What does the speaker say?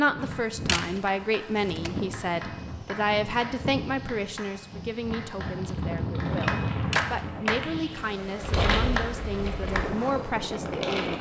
"Not the first time, by a great many," he said, "that I have had to thank my parishioners for giving me tokens of their good will. But neighbourly kindness is among those things that are the more precious the older